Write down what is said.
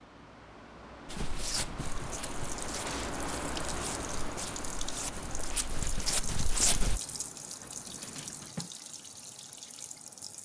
(no speech)